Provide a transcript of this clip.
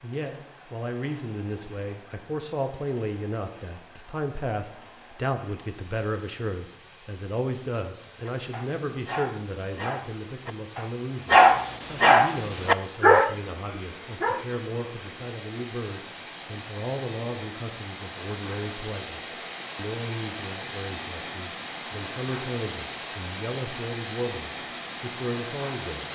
Yet, while I reasoned in this way, I foresaw plainly enough that, as time passed, doubt would get the better of assurance, as it always does, and I should never be certain that I had not been the victim of some illusion. How should you know that I was so insane a hobbyist as to care more for the sight of a new bird than for all the laws and customs of ordinary politeness? No unusual or interesting than summer tanagers and yellow-throated warblers, which were in song